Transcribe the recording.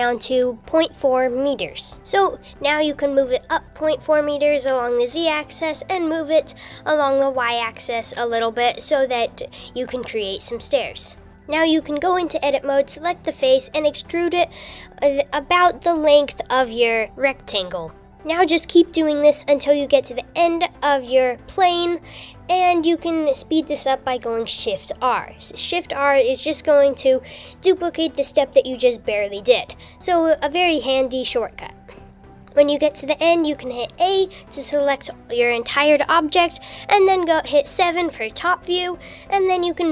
down to 0.4 meters. So now you can move it up 0.4 meters along the z-axis and move it along the y-axis a little bit so that you can create some stairs. Now you can go into edit mode, select the face, and extrude it about the length of your rectangle. Now just keep doing this until you get to the end of your plane, and you can speed this up by going Shift R. Shift R is just going to duplicate the step that you just barely did. So a very handy shortcut. When you get to the end, you can hit A to select your entire object, and then hit 7 for top view, and then you can